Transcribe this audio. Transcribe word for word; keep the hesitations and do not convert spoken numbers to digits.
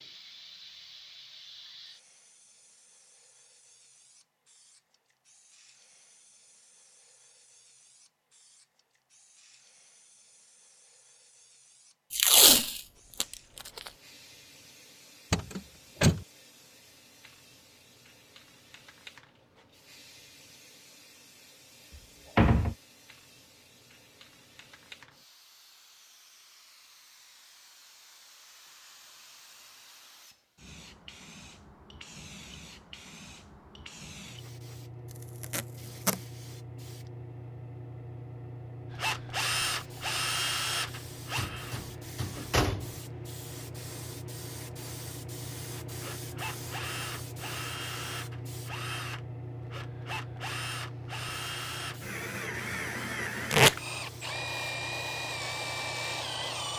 (no speech)